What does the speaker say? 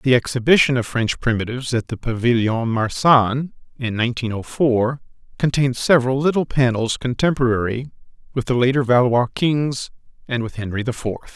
The exhibition of French primitives at the Pavillon Marsan in 1904 contained several little panels contemporary with the later Valois kings and with Henry IV.